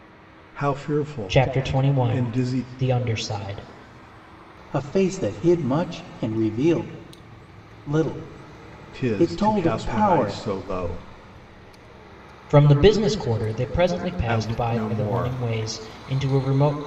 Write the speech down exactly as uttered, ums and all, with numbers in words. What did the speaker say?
How fearful. Chapter twenty-one. And dizzy. The Underside. A face that hid much and revealed little. Tis it told its power so low. From the business quarter, they presently passed by the winding ways into a remote